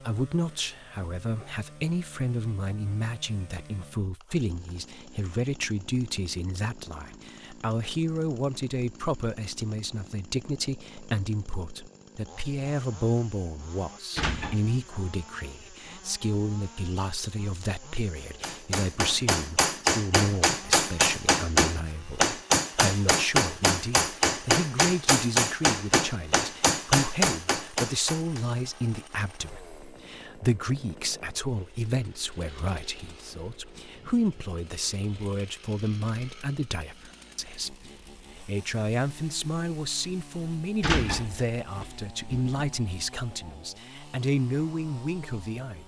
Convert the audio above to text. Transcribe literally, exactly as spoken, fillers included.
I would not, however, have any friend of mine imagine that in fulfilling his hereditary duties in that line, our hero wanted a proper estimation of their dignity and import. That Pierre Bon-Bon was, in an equal degree, skilled in the philosophy of that period is, I presume, still more especially undeniable. I am not sure, indeed, that he greatly disagreed with the Chinese, who held that the soul lies in the abdomen. The Greeks, at all events, were right, he thought, who employed the same word for the mind and the diaphragm. A triumphant smile was seen for many days thereafter to enlighten his countenance, and a knowing wink of the eye